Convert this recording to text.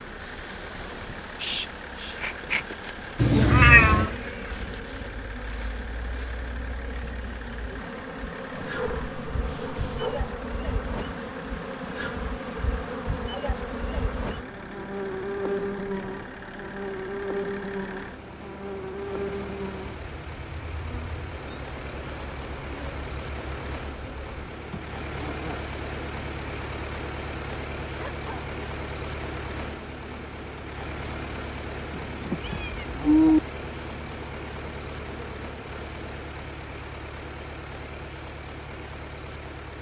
(no speech)